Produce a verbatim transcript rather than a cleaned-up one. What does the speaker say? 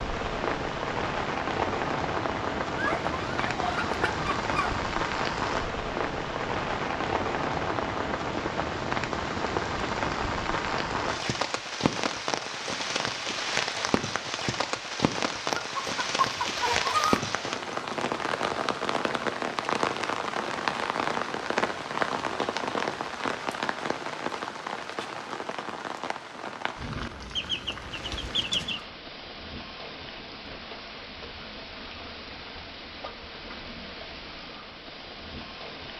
(no speech)